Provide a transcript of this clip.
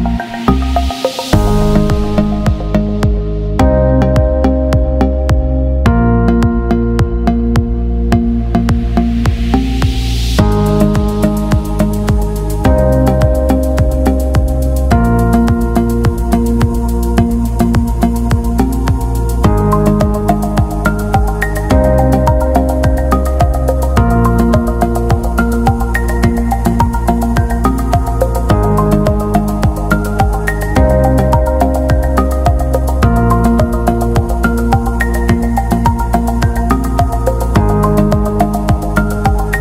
(no speech)